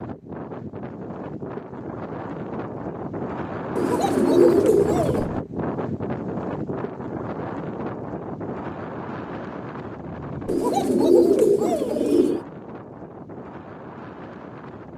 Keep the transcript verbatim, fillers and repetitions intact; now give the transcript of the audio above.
(no speech)